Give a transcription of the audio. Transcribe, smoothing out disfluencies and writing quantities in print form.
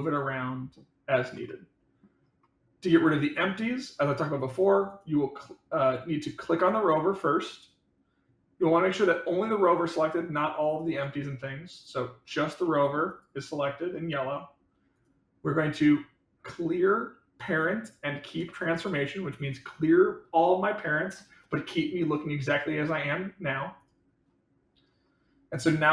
move it around as needed. To get rid of the empties, as I talked about before, you will need to click on the rover first. You'll want to make sure that only the rover is selected, not all of the empties and things. So just the rover is selected in yellow. We're going to clear parent and keep transformation, which means clear all of my parents, but keep me looking exactly as I am now. And so now